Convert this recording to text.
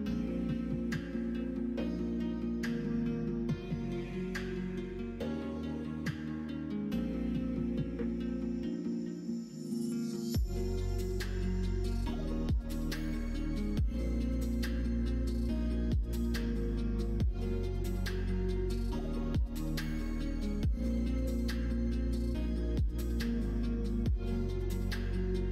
(no speech)